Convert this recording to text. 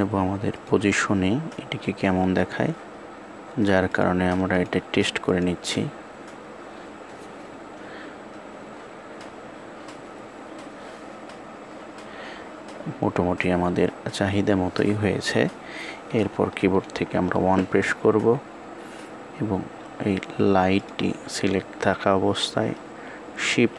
নেব আমাদের পজিশনে এটিকে কেমন দেখায়, যার কারণে আমরা এটা টেস্ট করে নিচ্ছি। মোটামুটি আমাদের চাহিদা মতোই হয়েছে। এরপর কিবোর্ড থেকে আমরা 1 প্রেস করব এবং এই লাইটটি সিলেক্ট থাকা অবস্থায় শিফট